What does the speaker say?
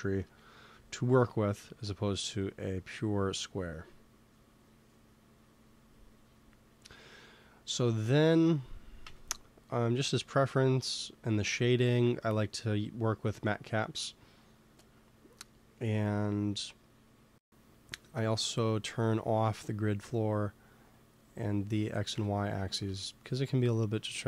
tree to work with as opposed to a pure square. So then, just as preference and the shading, I like to work with matte caps. And I also turn off the grid floor and the X and Y axes because it can be a little bit distracting.